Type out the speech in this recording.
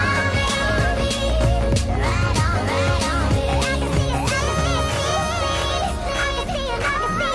(no speech)